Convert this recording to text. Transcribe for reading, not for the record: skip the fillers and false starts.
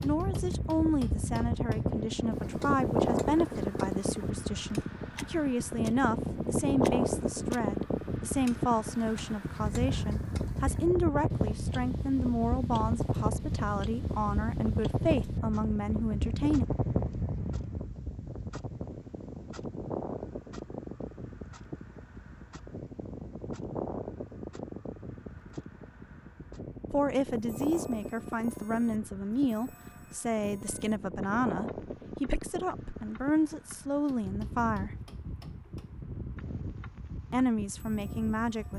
Nor is it only the sanitary condition of a tribe which has benefited by this superstition. Curiously enough, the same baseless dread, the same false notion of causation, has indirectly strengthened the moral bonds of hospitality, honor, and good faith among men who entertain it. For if a disease maker finds the remnants of a meal, say the skin of a banana, he picks it up and burns it slowly in the fire. Enemies from making magic with